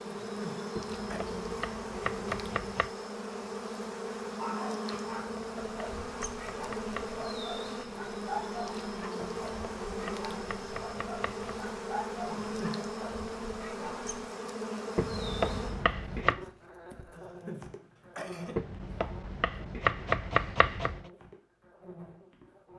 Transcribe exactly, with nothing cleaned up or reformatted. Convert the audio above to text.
(no speech)